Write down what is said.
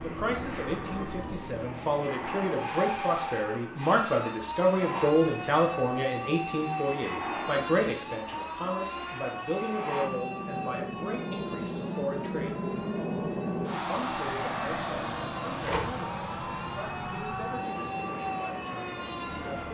The crisis of 1857 followed a period of great prosperity marked by the discovery of gold in California in 1848, by great expansion of commerce, by the building of railroads, and by a great increase in foreign trade. One period of hard times is sometimes it is better to distinguish it by a term.